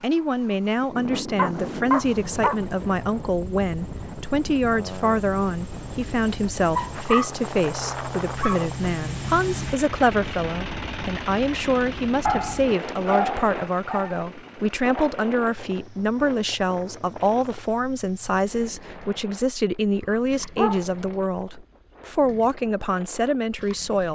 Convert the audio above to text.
Anyone may now understand the frenzied excitement of my uncle when, 20 yards farther on, he found himself face to face with a primitive man. Hans is a clever fellow, and I am sure he must have saved a large part of our cargo. We trampled under our feet numberless shells of all the forms and sizes which existed in the earliest ages of the world. For walking upon sedimentary soil